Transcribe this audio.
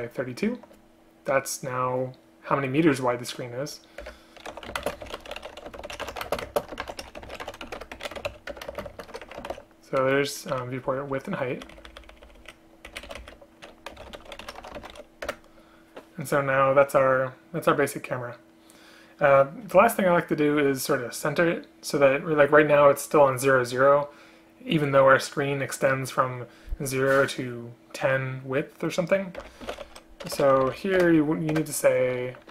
32. That's now how many meters wide the screen is. So there's viewport width and height. And so now that's our basic camera. The last thing I like to do is sort of center it so that, like right now it's still on 0, 0, even though our screen extends from 0 to 10 width or something. So here you need to say